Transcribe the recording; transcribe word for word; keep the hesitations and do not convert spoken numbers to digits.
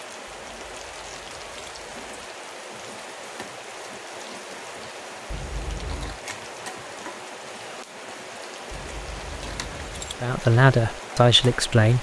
About the ladder, I shall explain.